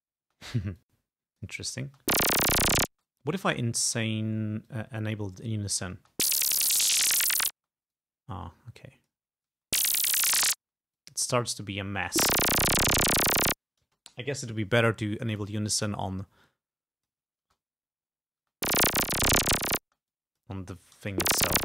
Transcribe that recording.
Interesting. What if I enabled unison? Ah, okay. It starts to be a mess. I guess it would be better to enable unison on the thing itself.